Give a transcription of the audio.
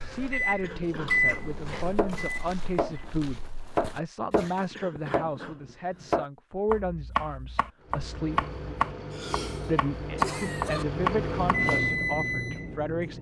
Seated at a table set with abundance of untasted food, I saw the master of the house with his head sunk forward on his arms, asleep. The vivid contrast it offered to Frederick's